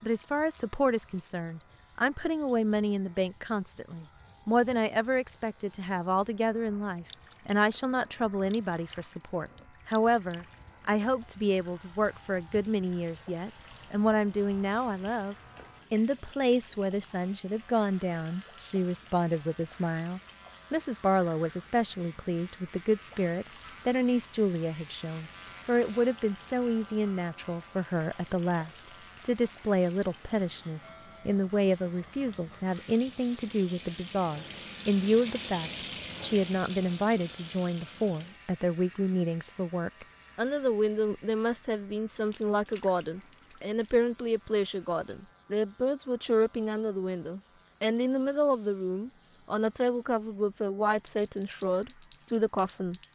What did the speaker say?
But as far as support is concerned, I'm putting away money in the bank constantly, more than I ever expected to have altogether in life, and I shall not trouble anybody for support. However, I hope to be able to work for a good many years yet, and what I'm doing now I love." "In the place where the sun should have gone down," she responded with a smile. Mrs. Barlow was especially pleased with the good spirit that her niece Julia had shown, for it would have been so easy and natural for her at the last to display a little pettishness in the way of a refusal to have anything to do with the bazaar, in view of the fact she had not been invited to join the four at their weekly meetings for work. Under the window there must have been something like a garden, and apparently a pleasure garden. The birds were chirruping under the window, and in the middle of the room, on a table covered with a white satin shroud, stood a coffin.